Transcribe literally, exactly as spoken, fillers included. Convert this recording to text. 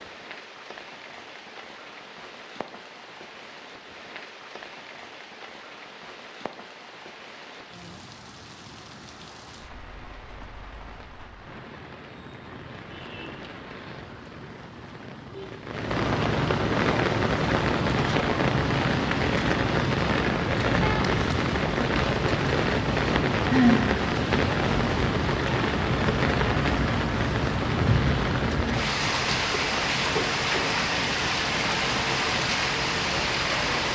(no speech)